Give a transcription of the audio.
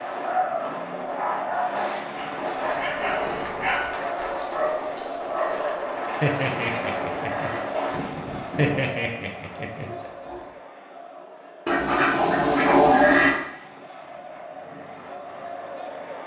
(no speech)